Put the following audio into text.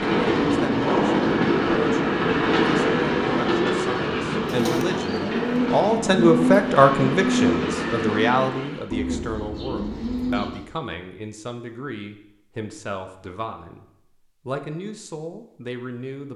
and religion all tend to affect our convictions of the reality of the external world, about becoming, in some degree, himself divine. Like a new soul, they renew the